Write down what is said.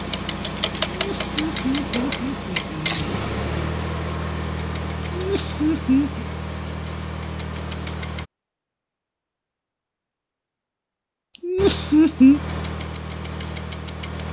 (no speech)